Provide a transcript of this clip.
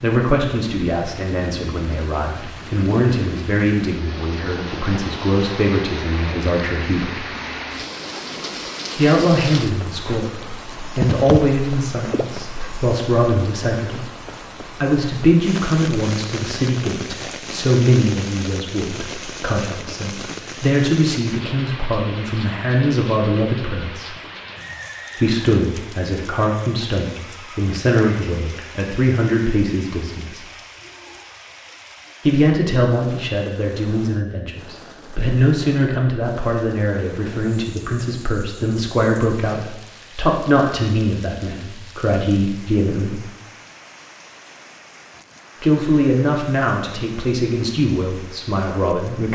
There were questions to be asked and answered when they arrived, and Warrington was very indignant when he heard of the prince's gross favoritism with his archer Hubert. The outlaw handed him the scroll, and all waited in silence, whilst Robin deciphered it. "I was to bid you come at once to the city gate, so many of you as would," Carfax said, "there to receive the king's pardon from the hands of our beloved prince." He stood, as if carved from stone, in the center of the road, at 300 paces distance. He began to tell Montfichet of their doings and adventures, but had no sooner come to that part of the narrative referring to the prince's purse than the squire broke out. "Talk not to me of that man," cried he, vehemently. "Skillfully enough now to take place against you, Will," smiled Robin,